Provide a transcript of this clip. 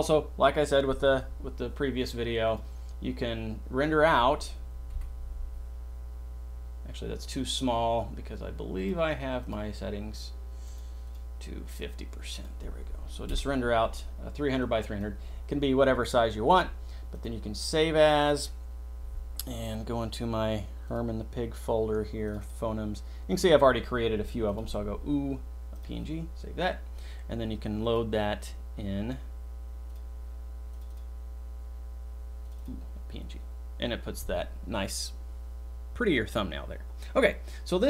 Also, like I said with the previous video, you can render out. Actually, that's too small because I believe I have my settings to 50%. There we go. So just render out 300 by 300. It can be whatever size you want, but then you can save as and go into my Herman the Pig folder here, phonemes. You can see I've already created a few of them, so I'll go ooh, a PNG, save that, and then you can load that in PNG, and it puts that nice, prettier thumbnail there. Okay, so this